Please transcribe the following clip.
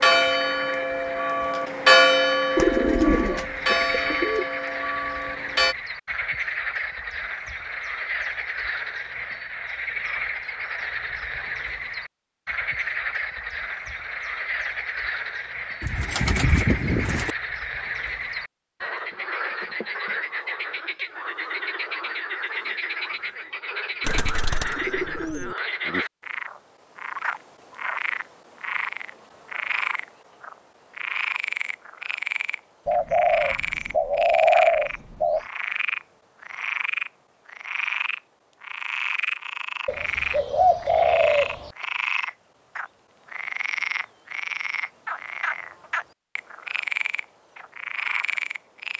(no speech)